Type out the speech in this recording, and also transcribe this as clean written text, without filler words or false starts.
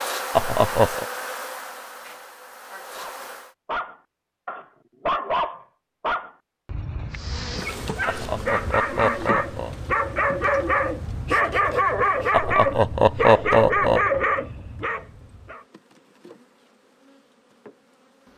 (no speech)